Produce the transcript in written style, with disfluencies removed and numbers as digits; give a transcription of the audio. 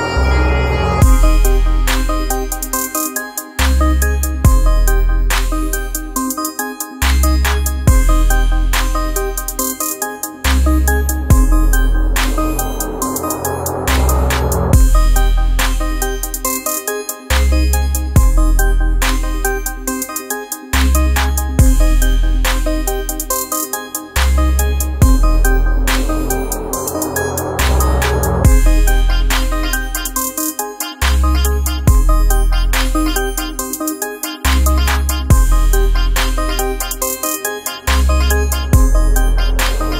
(no speech)